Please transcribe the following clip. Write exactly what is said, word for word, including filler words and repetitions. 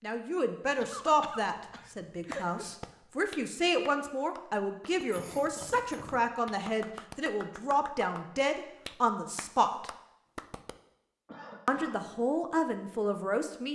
Now you had better stop that, said Big Klaus. For if you say it once more, I will give your horse such a crack on the head that it will drop down dead on the spot. Conjured the whole oven full of roast meat